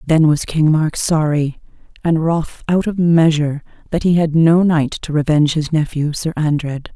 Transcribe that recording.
Then was King Mark sorry, and wroth out of measure, that he had no knight to revenge his nephew Sir Andred.